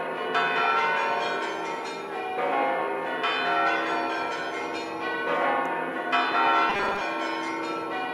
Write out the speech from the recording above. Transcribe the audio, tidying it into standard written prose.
(no speech)